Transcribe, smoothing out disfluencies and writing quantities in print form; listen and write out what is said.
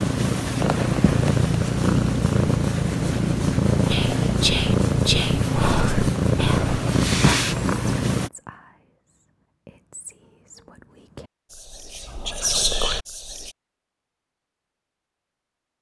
(no speech)